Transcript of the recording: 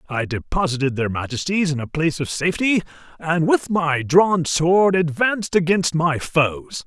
I deposited their majesties in a place of safety, and with my drawn sword advanced against my foes.